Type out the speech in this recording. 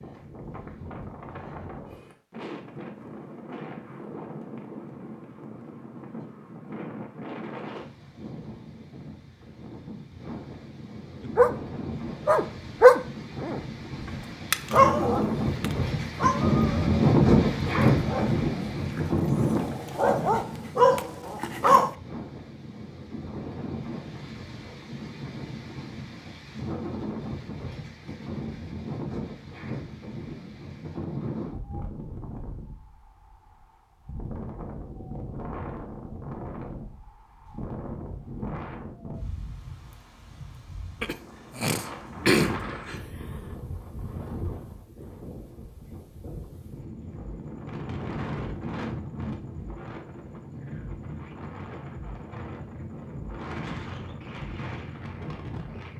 (no speech)